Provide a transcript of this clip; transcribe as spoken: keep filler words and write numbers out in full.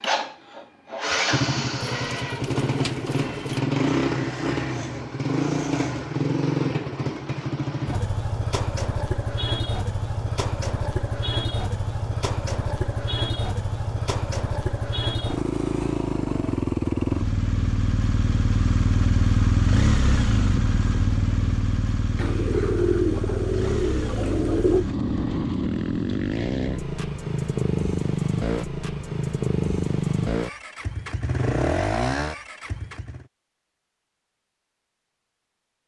(no speech)